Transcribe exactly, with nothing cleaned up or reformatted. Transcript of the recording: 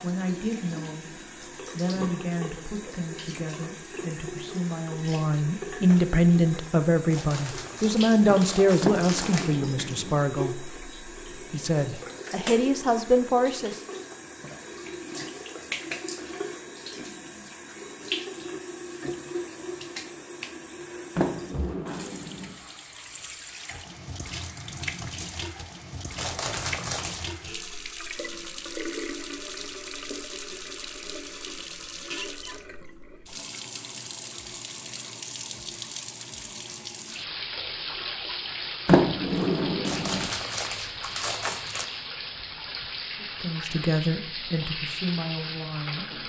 When I did know, then I began to put things together and to pursue my own line, independent of everybody. "There's a man downstairs asking for you, Mister Spargo," he said. A hideous husband for Ursus. Things together and to pursue my own line.